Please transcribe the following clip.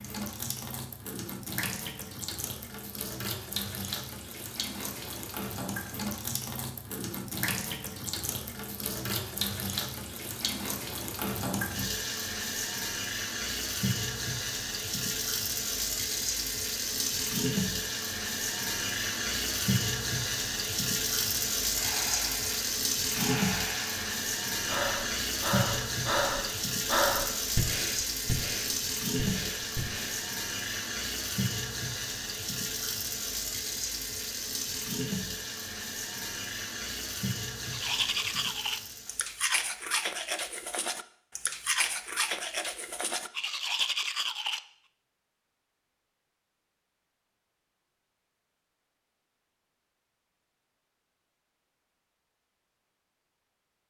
(no speech)